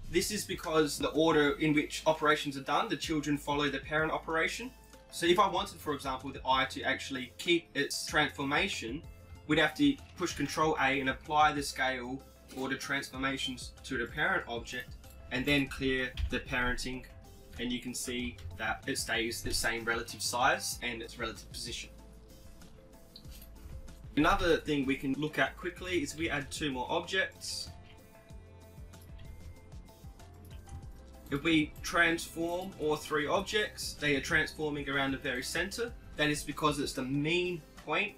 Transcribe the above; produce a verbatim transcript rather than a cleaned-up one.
This is because the order in which operations are done, the children follow the parent operation. So if I wanted, for example, the eye to actually keep its transformation, we'd have to push Control A and apply the scale or the transformations to the parent object, and then clear the parenting, and you can see that it stays the same relative size and its relative position. Another thing we can look at quickly is we add two more objects. If we transform all three objects, they are transforming around the very center. That is because it's the mean point